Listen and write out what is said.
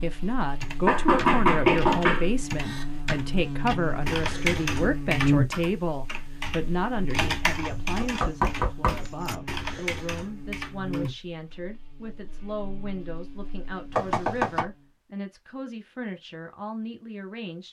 If not, go to a corner of your home basement and take cover under a sturdy workbench or table, but not underneath heavy appliances on the floor above. Little room, this one which she entered, with its low windows looking out toward the river, and its cozy furniture all neatly arranged